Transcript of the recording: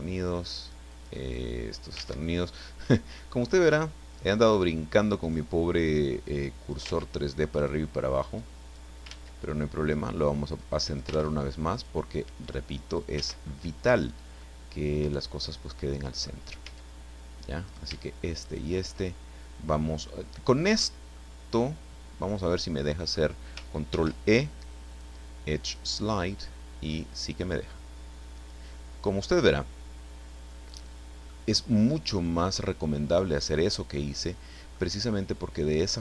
unidos. Estos están unidos. Como usted verá, he andado brincando con mi pobre cursor 3D para arriba y para abajo. Pero no hay problema, lo vamos a centrar una vez más porque, repito, es vital que las cosas pues queden al centro. ¿Ya? Así que este y este. Vamos con esto. Vamos a ver si me deja hacer control E, Edge Slide, y sí que me deja. Como usted verá, es mucho más recomendable hacer eso que hice, precisamente porque de esa